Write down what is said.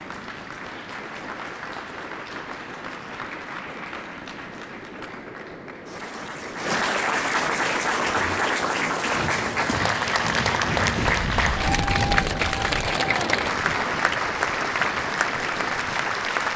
(no speech)